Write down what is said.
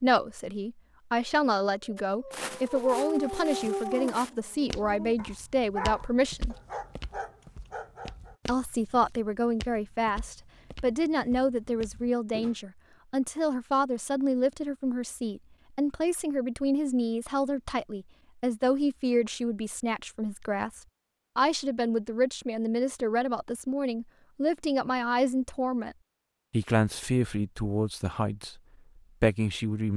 "No," said he, "I shall not let you go, if it were only to punish you for getting off the seat where I made you stay without permission." Elsie thought they were going very fast, but did not know that there was real danger, until her father suddenly lifted her from her seat, and placing her between his knees, held her tightly, as though he feared she would be snatched from his grasp. I should have been with the rich man the minister read about this morning, lifting up my eyes in torment. He glanced fearfully towards the heights, begging she would remain